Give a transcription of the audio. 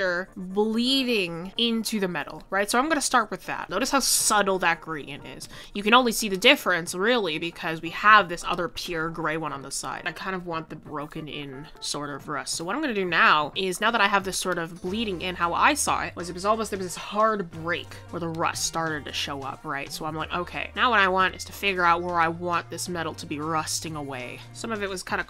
bleeding into the metal, right? So I'm gonna start with that. Notice how subtle that gradient is. You can only see the difference, really, because we have this other pure gray one on the side. I kind of want the broken in sort of rust. So what I'm gonna do now is, now that I have this sort of bleeding in, how I saw it was almost, there was this hard break where the rust started to show up, right? So I'm like, okay, now what I want is to figure out where I want this metal to be rusting away. Some of it was kind of